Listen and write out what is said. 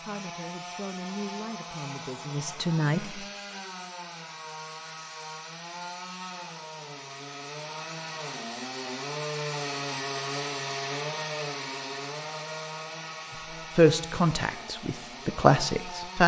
Hanukkah had thrown a new light upon the business tonight. First contact with the classics.